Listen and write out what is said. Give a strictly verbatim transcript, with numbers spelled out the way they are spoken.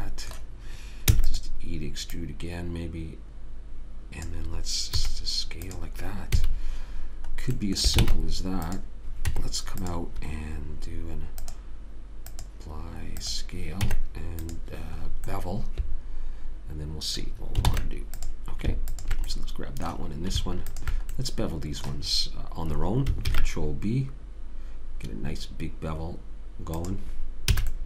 that. Just eat extrude again, maybe. And then let's just, just scale like that. Could be as simple as that. Let's come out and do an apply scale and uh, bevel, and then we'll see what we want to do. Okay, so let's grab that one and this one. Let's bevel these ones uh, on their own. Control B, get a nice big bevel going.